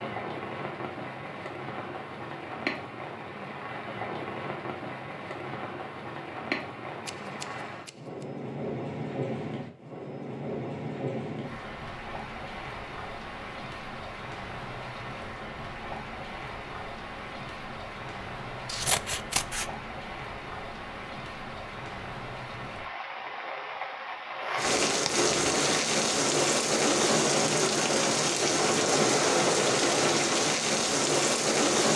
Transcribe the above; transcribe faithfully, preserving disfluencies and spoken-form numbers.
(no speech)